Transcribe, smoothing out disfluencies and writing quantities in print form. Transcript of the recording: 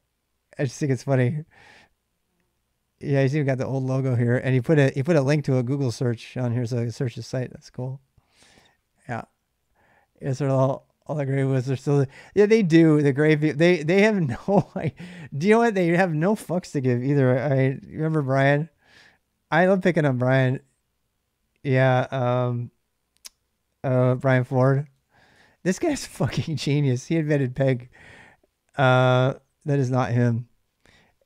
I just think it's funny. Yeah, he's even got the old logo here, and he put a link to a Google search on here, so I can search his site. That's cool. Yeah, it's sort of all the Grey Woods are still. Yeah, they do. The Grey people. They have no. Do you know what? They have no fucks to give either. I remember Brian. I love picking on Brian. Yeah, Brian Ford. This guy's fucking genius. He invented Peg. That is not him.